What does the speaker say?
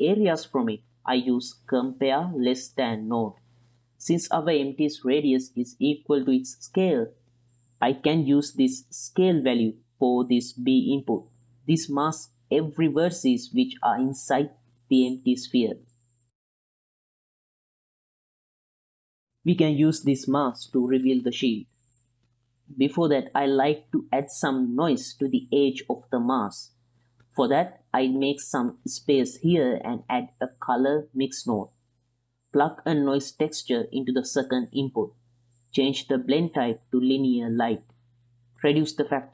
areas from it, I use compare less than node. Since our empty's radius is equal to its scale, I can use this scale value for this B input. This masks every vertices which are inside the empty sphere. We can use this mask to reveal the shield. Before that, I like to add some noise to the edge of the mask. For that, I make some space here and add a color mix node. Plug a noise texture into the second input. Change the blend type to linear light. Reduce the factor